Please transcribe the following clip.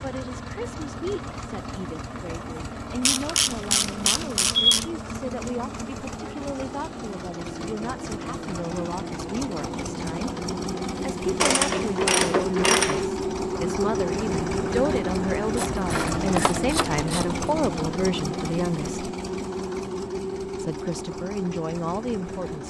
But it is Christmas week, said Edith gravely, and you know Caroline and Monolith refused to say that we ought to be particularly thoughtful about it, so you're not so happy over off as we were at this time. As people naturally do their own notice, his mother, Edith, doted on her eldest daughter, and at the same time had a horrible aversion for the youngest, said Christopher, enjoying all the importance